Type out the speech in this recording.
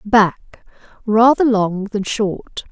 Back, rather long than short.